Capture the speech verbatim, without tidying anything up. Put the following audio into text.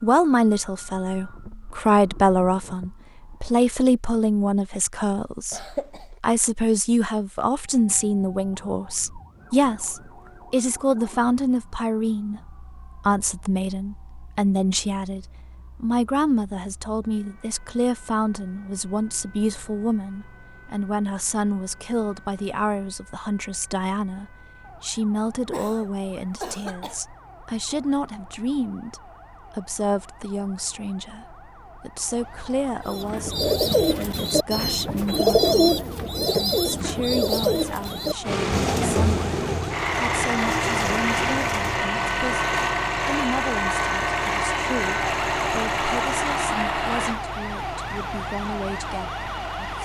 "Well, my little fellow," cried Bellerophon, playfully pulling one of his curls, "I suppose you have often seen the winged horse." "Yes, it is called the Fountain of Pirene," answered the maiden, and then she added, "My grandmother has told me that this clear fountain was once a beautiful woman, and when her son was killed by the arrows of the huntress Diana, she melted all away into tears." "I should not have dreamed," observed the young stranger, "that so clear a wellspring with its gush and gurgle, and its cheery yards out of the shade of the sunlight, had so much as one teardrop in its bosom. In another instant, it is true, both Pegasus and the pleasant light would be gone away together.